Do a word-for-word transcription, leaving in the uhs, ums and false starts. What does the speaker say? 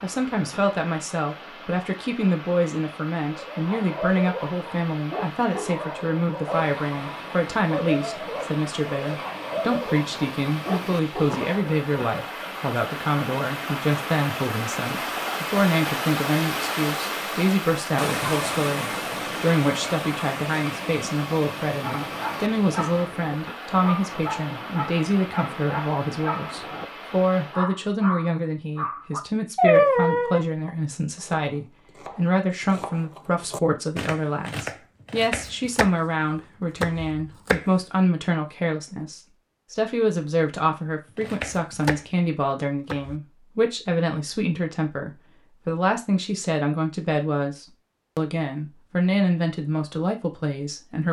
I sometimes felt that myself, but after keeping the boys in a ferment and nearly burning up the whole family, I thought it safer to remove the firebrand, for a time at least, said Mister Bear. Don't preach, Deacon. You bully Posey every day of your life, called out the Commodore, who just then pulled in sight. Before Nan could think of any excuse, Daisy burst out with the whole story, during which Stuffy tried to hide his face in a bowl of bread and milk. Dimmy was his little friend, Tommy his patron, and Daisy the comforter of all his woes. For, though the children were younger than he, his timid spirit found pleasure in their innocent society, and rather shrunk from the rough sports of the elder lads. Yes, she's somewhere round, returned Nan, with most unmaternal carelessness. Stuffy was observed to offer her frequent sucks on his candy ball during the game, which evidently sweetened her temper, for the last thing she said on going to bed was, again, for Nan invented the most delightful plays, and her